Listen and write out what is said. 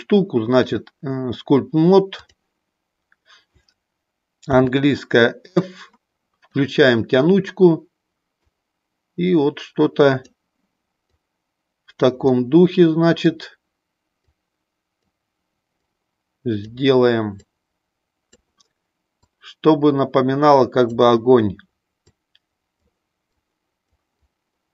штуку, значит, Sculpt Mode, английская F, включаем тянучку, и вот что-то в таком духе, значит, сделаем, чтобы напоминало как бы огонь.